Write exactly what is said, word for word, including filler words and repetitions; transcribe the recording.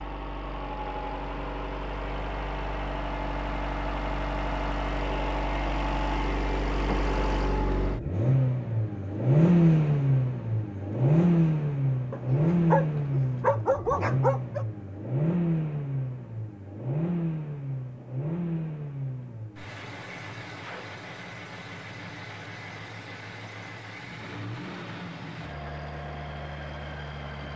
(no speech)